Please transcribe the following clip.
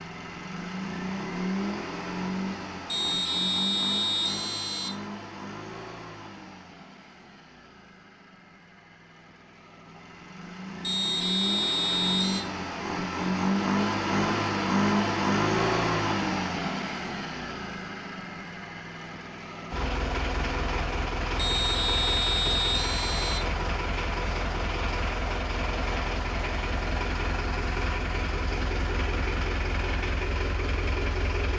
(no speech)